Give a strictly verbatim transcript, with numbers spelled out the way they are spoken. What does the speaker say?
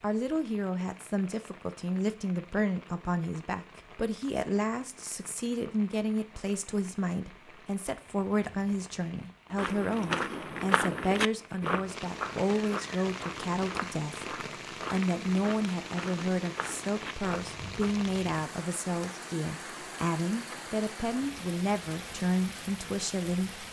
Our little hero had some difficulty in lifting the burden upon his back, but he at last succeeded in getting it placed to his mind, and set forward on his journey, held her own, and said beggars on horseback always rode their cattle to death, and that no one had ever heard of a silk purse being made out of a sow's ear, adding that a penny would never turn into a shilling